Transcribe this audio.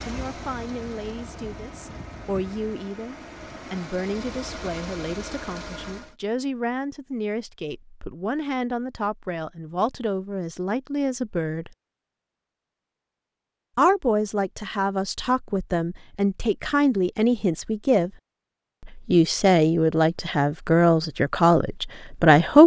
Can your fine young ladies do this? Or you either? And burning to display her latest accomplishment, Josie ran to the nearest gate, put one hand on the top rail, and vaulted over as lightly as a bird. Our boys like to have us talk with them and take kindly any hints we give. You say you would like to have girls at your college, but I hope